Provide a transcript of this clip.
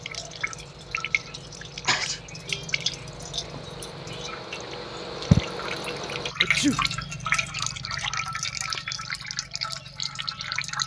Achoo!